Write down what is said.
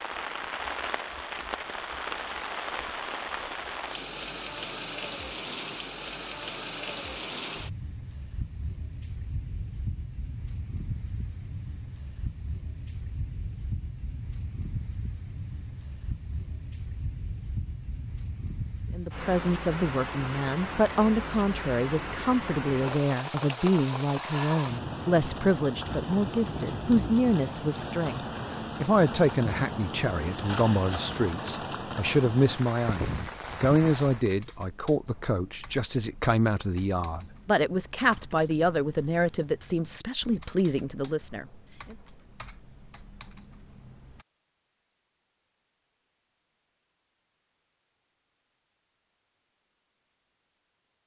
In the presence of the working man, but on the contrary was comfortably aware of a being like her own, less privileged but more gifted, whose nearness was strength. If I had taken a hackney chariot and gone by the streets, I should have missed my aim. Going as I did, I caught the coach just as it came out of the yard. But it was capped by the other with a narrative that seemed specially pleasing to the listener.